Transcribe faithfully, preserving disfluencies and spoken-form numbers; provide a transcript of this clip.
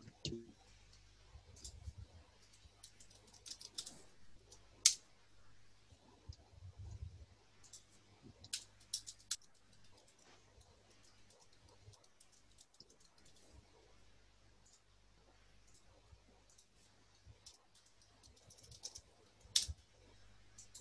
(no speech)